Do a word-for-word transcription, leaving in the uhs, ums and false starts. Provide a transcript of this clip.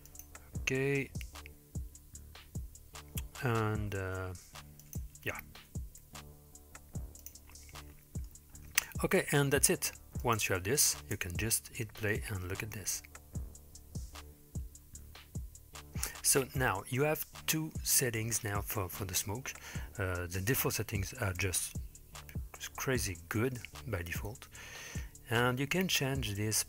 Okay, and uh, yeah, okay, and that's it. Once you have this, you can just hit play and look at this. So now you have two settings now for, for the smoke. Uh, the default settings are just crazy good by default, and you can change this